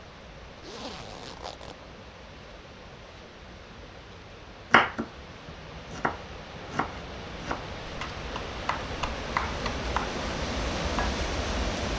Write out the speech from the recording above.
(no speech)